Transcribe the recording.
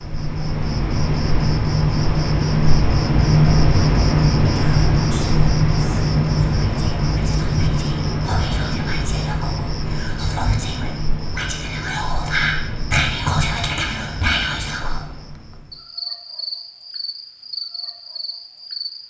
(no speech)